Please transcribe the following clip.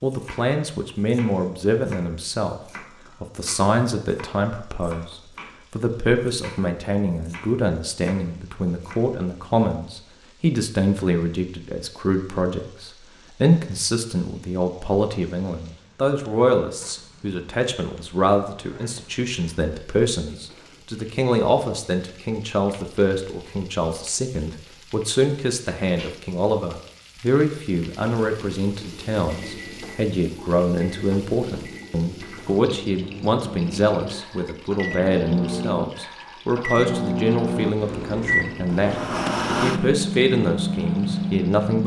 or the plans which men more observant than himself, of the signs of that time proposed, for the purpose of maintaining a good understanding between the court and the commons, he disdainfully rejected as crude projects, inconsistent with the old polity of England. Those royalists whose attachment was rather to institutions than to persons, to the kingly office than to King Charles I or King Charles II, would soon kiss the hand of King Oliver. Very few unrepresented towns had yet grown into importance, for which he had once been zealous, whether good or bad in themselves, were opposed to the general feeling of the country, and that, if he persevered in those schemes, he had nothing